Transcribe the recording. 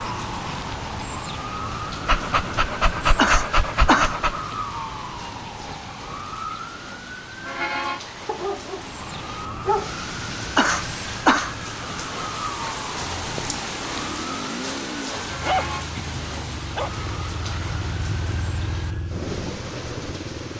(no speech)